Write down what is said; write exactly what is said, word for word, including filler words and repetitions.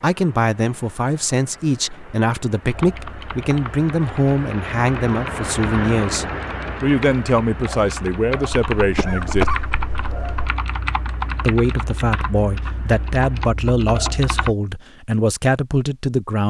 I can buy them for five cents each, and after the picnic, we can bring them home and hang them up for souvenirs. Will you then tell me precisely where the separation exists? The weight of the fat boy, that Tad Butler lost his hold and was catapulted to the ground.